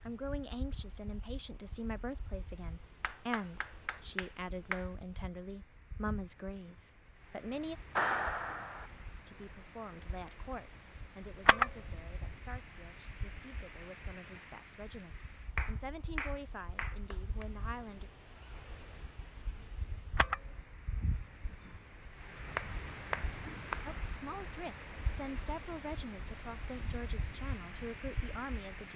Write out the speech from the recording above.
I'm growing anxious and impatient to see my birthplace again. And, she added low and tenderly, Mama's grave. But Minnie to be performed lay at court, and it was necessary that Sarsfield should proceed thither with some of his best regiments. In 1745, indeed, when the Highlanders at the smallest risk send several regiments across St. George's Channel to recruit the army of the